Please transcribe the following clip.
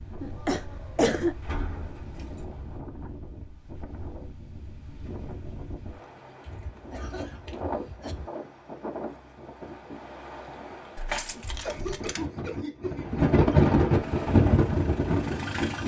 (no speech)